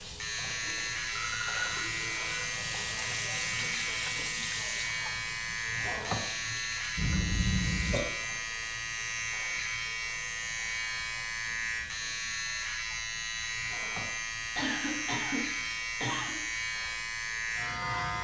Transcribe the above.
(no speech)